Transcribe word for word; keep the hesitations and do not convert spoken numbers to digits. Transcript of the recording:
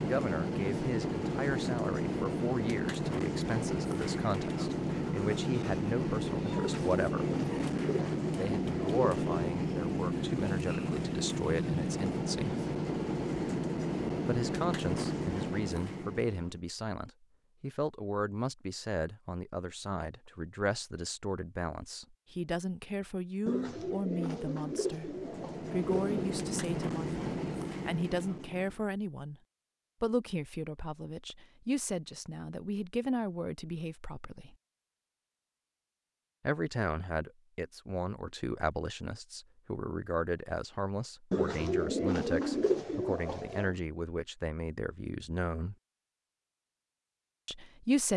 The governor gave his entire salary for four years to the expenses of this contest, in which he had no personal interest whatever. They had been glorifying their work too energetically to destroy it in its infancy. But his conscience and his reason forbade him to be silent. He felt a word must be said on the other side to redress the distorted balance. He doesn't care for you or me, the monster, Grigori used to say to Marfa, and he doesn't care for anyone. But look here, Fyodor Pavlovich, you said just now that we had given our word to behave properly. Every town had its one or two abolitionists who were regarded as harmless or dangerous lunatics, according to the energy with which they made their views known. You said